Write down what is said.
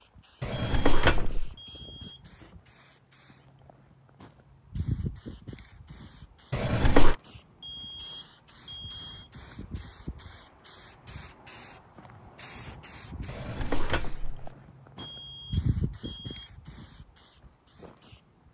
(no speech)